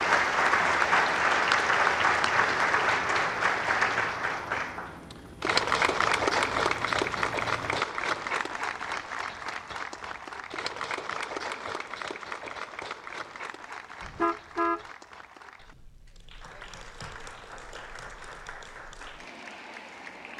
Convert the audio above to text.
(no speech)